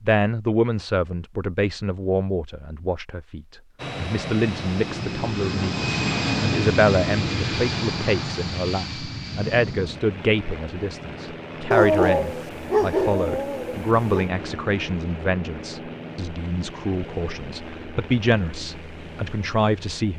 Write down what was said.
Then the woman servant brought a basin of warm water and washed her feet, and Mr. Linton mixed the tumbler of meats, and Isabella emptied a plateful of cakes in her lap, and Edgar stood gaping at a distance. Carried her in. I followed, grumbling execrations and vengeance, as Dean's cruel cautions, but be generous, and contrive to see